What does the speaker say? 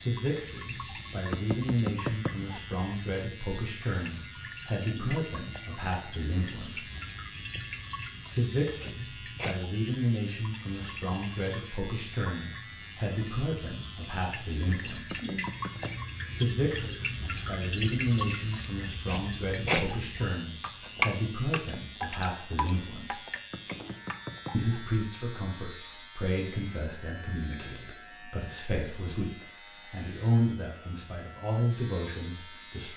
His victory, by relieving the nation from the strong dread of Popish tyranny, had deprived them of half of his influence. His victory, by relieving the nation from the strong dread of Popish tyranny, had deprived them of half of his influence. His victory, by relieving the nation from the strong dread of Popish tyranny, had deprived them of half of his influence. His priests for comfort prayed, confessed, and communicated, but his faith was weak, and he owned that, in spite of all his devotions, the